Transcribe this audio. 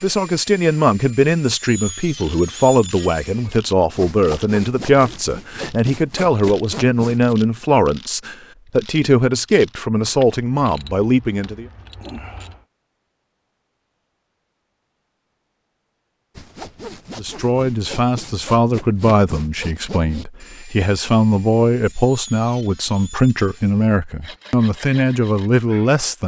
This Augustinian monk had been in the stream of people who had followed the wagon with its awful burthen into the piazza, and he could tell her what was generally known in Florence, that Tito had escaped from an assaulting mob by leaping into the... "Destroyed as fast as father could buy them," she explained. "He has found the boy a post now with some printer in America, on the thin edge of a little less than